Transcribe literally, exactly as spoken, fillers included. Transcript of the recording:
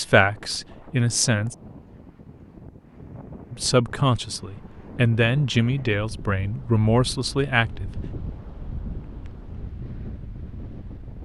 facts, in a sense, subconsciously, and then Jimmie Dale's brain remorselessly active